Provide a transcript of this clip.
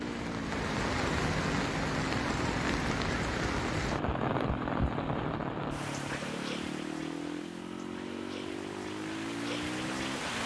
(no speech)